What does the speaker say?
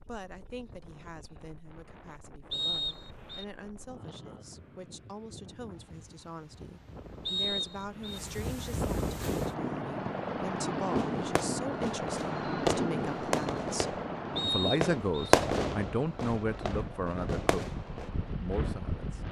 But I think that he has within him a capacity for love, and an unselfishness, which almost atones for his dishonesty. And there is about him a strange dislike to originality, and to law which is so interesting as to make up the balance. As far Liza goes, I don't know where to look for another cook. More silence.